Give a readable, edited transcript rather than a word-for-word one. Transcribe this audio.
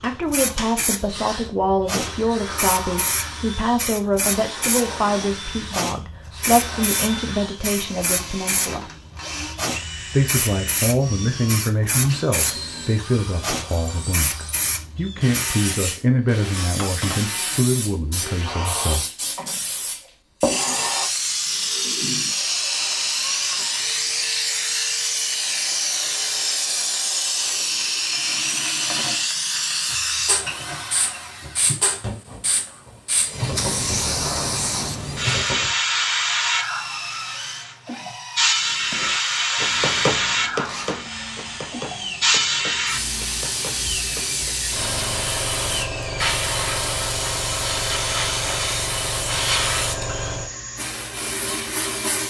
After we had passed the basaltic wall of the fjord of Stapi, we passed over a vegetable fibrous peat bog, left in the ancient vegetation of this peninsula. They supplied all the missing information themselves. They filled up all the blanks. You can't tease us any better than that, Washington. Good woman will tell you so.